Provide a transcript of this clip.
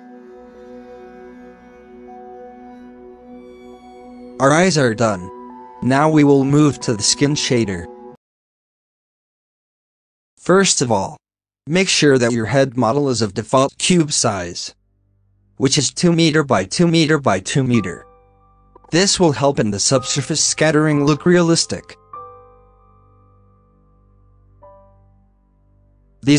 Our eyes are done. Now we will move to the skin shader. First of all, make sure that your head model is of default cube size, which is 2 meter by 2 meter by 2 meter. This will help in the subsurface scattering look realistic. These